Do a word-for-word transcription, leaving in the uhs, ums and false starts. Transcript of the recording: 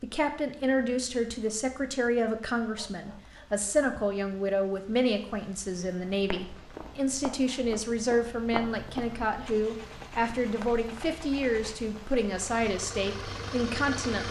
The captain introduced her to the secretary of a congressman, a cynical young widow with many acquaintances in the Navy. The institution is reserved for men like Kennicott who, after devoting fifty years to putting aside his stake, incontinently